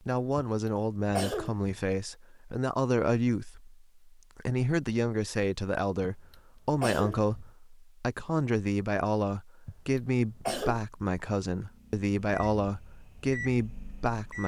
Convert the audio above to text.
Now one was an old man of comely face, and the other a youth. And he heard the younger say to the elder, "O my uncle, I conjure thee by Allah, give me back my cousin. Thee by Allah, give me back my